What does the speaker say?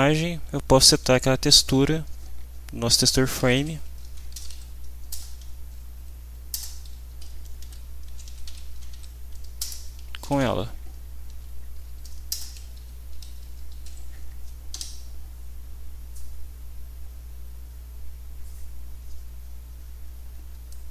imagem, eu posso setar aquela textura do nosso texture frame. Com ela.